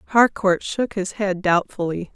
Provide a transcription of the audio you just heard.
Harcourt shook his head doubtfully.